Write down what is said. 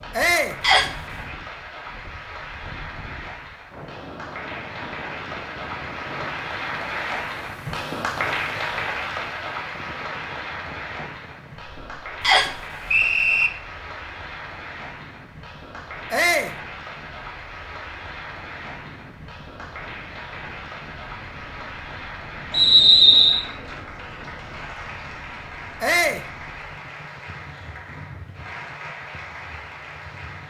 Hey! Hey! Hey!